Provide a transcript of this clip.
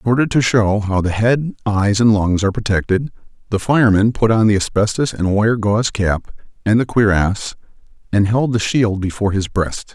In order to show how the head, eyes, and lungs are protected, the fireman put on the asbestos and wire gauze cap and the cuirass and held the shield before his breast.